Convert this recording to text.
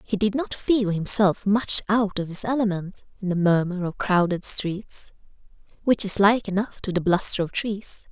He did not feel himself much out of his element in the murmur of crowded streets, which is like enough to the bluster of trees.